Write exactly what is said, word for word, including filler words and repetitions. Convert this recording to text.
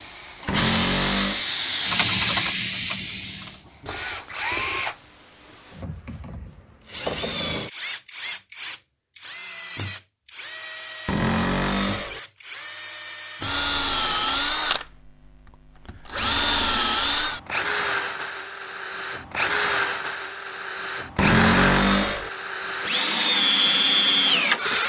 (no speech)